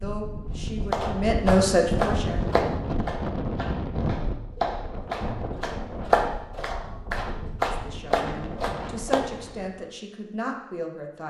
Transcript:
though she would commit no such portion. To such extent that she could not wheel her thigh